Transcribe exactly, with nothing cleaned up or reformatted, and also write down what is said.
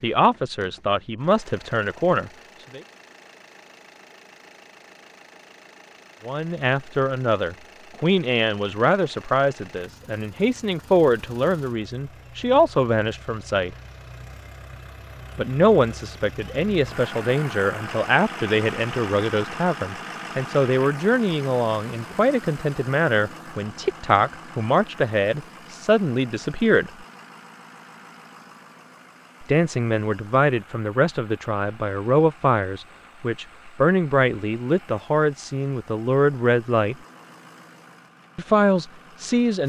The officers thought he must have turned a corner, so they... One after another. Queen Anne was rather surprised at this, and in hastening forward to learn the reason, she also vanished from sight. But no one suspected any especial danger until after they had entered Ruggedo's tavern, and so they were journeying along in quite a contented manner when Tik-Tok, who marched ahead, suddenly disappeared. Dancing men were divided from the rest of the tribe by a row of fires, which, burning brightly, lit the horrid scene with a lurid red light. Files, seize and